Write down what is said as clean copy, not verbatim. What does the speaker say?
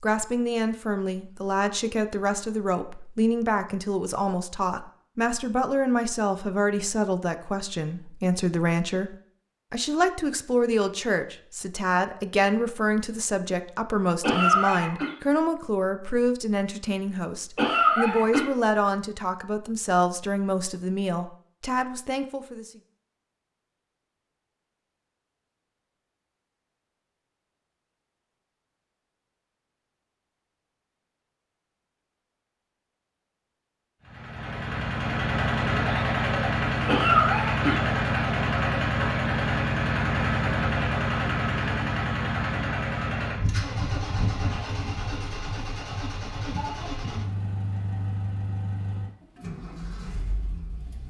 Grasping the end firmly, the lad shook out the rest of the rope, leaning back until it was almost taut. "Master Butler and myself have already settled that question," answered the rancher. "I should like to explore the old church," said Tad, again referring to the subject uppermost in his mind. Colonel McClure proved an entertaining host, and the boys were led on to talk about themselves during most of the meal. Tad was thankful for the